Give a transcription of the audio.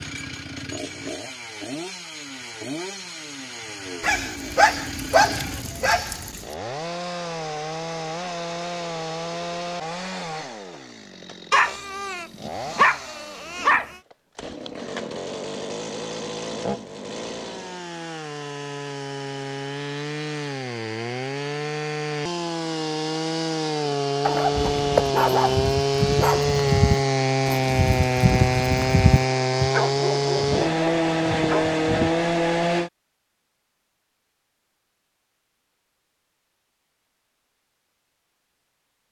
(no speech)